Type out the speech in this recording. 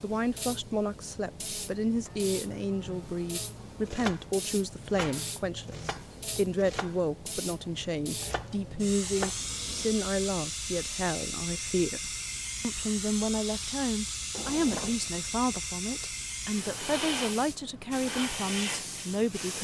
The wine-flushed monarch slept, but in his ear an angel breathed, "Repent, or choose the flame, quenchless." In dread he woke, but not in shame, deep musing, "Sin I love, yet hell I fear." From them when I left home, I am at least no farther from it, and that feathers are lighter to carry than plums, nobody can